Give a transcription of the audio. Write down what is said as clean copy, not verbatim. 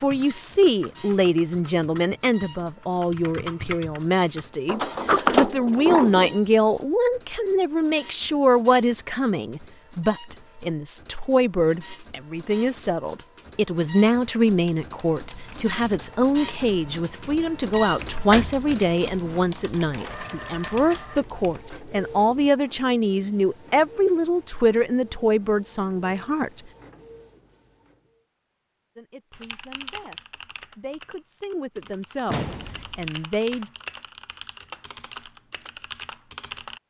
For you see, ladies and gentlemen, and above all your imperial majesty, with the real nightingale, one can never make sure what is coming. But in this toy bird, everything is settled. It was now to remain at court, to have its own cage with freedom to go out twice every day and once at night. The emperor, the court, and all the other Chinese knew every little twitter in the toy bird song by heart. It pleased them best. They could sing with it themselves, and they